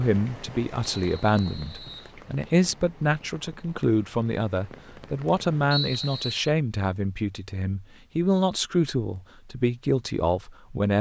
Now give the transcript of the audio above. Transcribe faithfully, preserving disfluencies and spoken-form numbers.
him to be utterly abandoned, and it is but natural to conclude from the other that what a man is not ashamed to have imputed to him he will not scruple to be guilty of whenever